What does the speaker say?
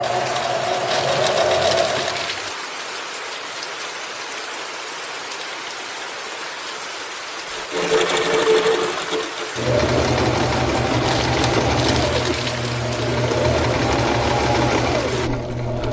(no speech)